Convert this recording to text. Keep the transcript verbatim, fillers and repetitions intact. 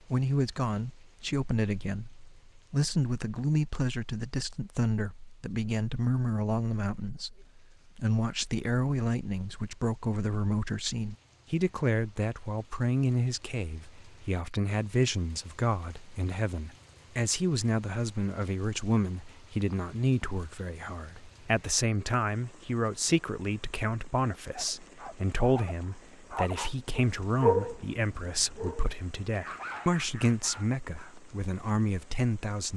When he was gone, she opened it again, listened with a gloomy pleasure to the distant thunder that began to murmur along the mountains, and watched the arrowy lightnings which broke over the remoter scene. He declared that while praying in his cave, he often had visions of God and heaven. As he was now the husband of a rich woman, he did not need to work very hard. At the same time, he wrote secretly to Count Boniface, and told him that if he came to Rome, the Empress would put him to death. He marched against Mecca with an army of ten thousand